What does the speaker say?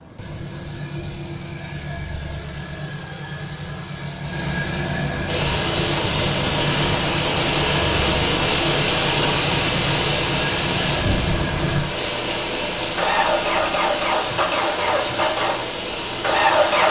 (no speech)